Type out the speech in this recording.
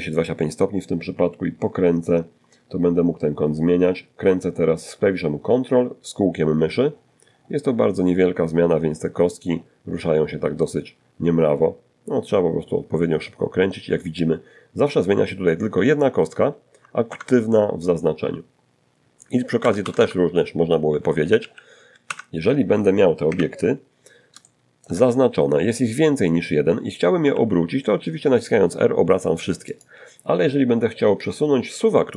25 stopni w tym przypadku i pokręcę, to będę mógł ten kąt zmieniać. Kręcę teraz z Claviszem Control z kółkiem myszy. Jest to bardzo niewielka zmiana, więc te kostki ruszają się tak dosyć niemrawo. No, trzeba po prostu odpowiednio szybko kręcić. Jak widzimy, zawsze zmienia się tutaj tylko jedna kostka, aktywna w zaznaczeniu. I przy okazji to też również można byłoby powiedzieć, jeżeli będę miał te obiekty zaznaczone, jest ich więcej niż jeden i chciałbym je obrócić, to oczywiście naciskając R obracam wszystkie. Ale jeżeli będę chciał przesunąć suwak